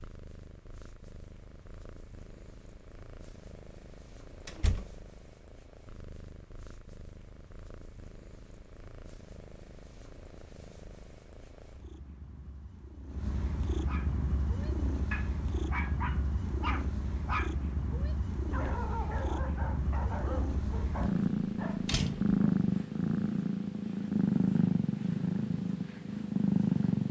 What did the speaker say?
(no speech)